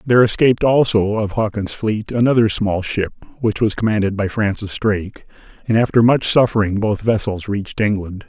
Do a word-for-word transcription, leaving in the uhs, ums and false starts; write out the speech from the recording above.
There escaped also of Hawkins's fleet another small ship, which was commanded by Francis Drake, and after much suffering both vessels reached England.